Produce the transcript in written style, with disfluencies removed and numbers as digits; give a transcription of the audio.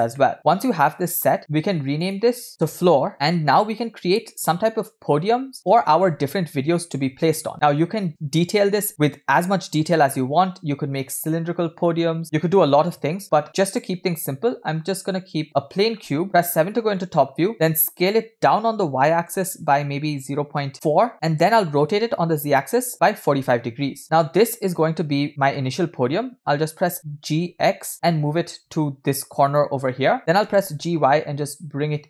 as well. Once you have this set, we can rename this to floor, and now we can create some type of podiums for our different videos to be placed on. Now you can detail this with as much detail as you want. You could make cylindrical podiums, you could do a lot of things, but just to keep things simple, I'm just going to keep a plain cube, press 7 to go into top view, then scale it down on the y-axis by maybe 0.4, and then I'll rotate it on the z-axis by 45 degrees. Now this is going to be my initial podium. I'll just press GX and move it to this corner over here. Then I'll press GY and just bring it